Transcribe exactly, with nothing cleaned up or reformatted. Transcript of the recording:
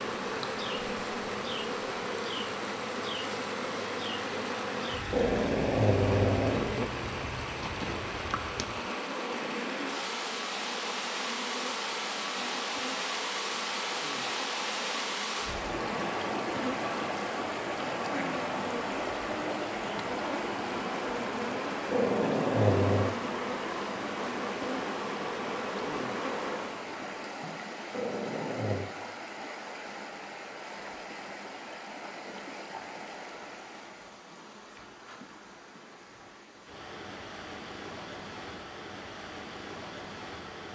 (no speech)